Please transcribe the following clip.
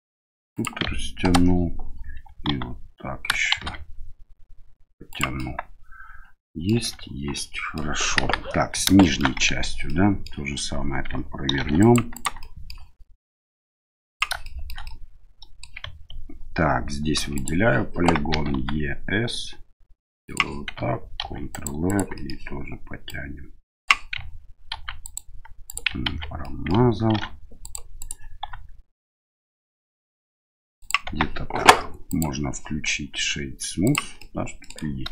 Тут растяну. И вот так еще потяну. Есть, хорошо. Так, с нижней частью, да, то же самое там провернем. Так, здесь выделяю полигон ES. Делаю вот так, Ctrl-R и тоже потянем. Промазал. Где-то так. Можно включить Shade Smooth, да, чтобы видеть.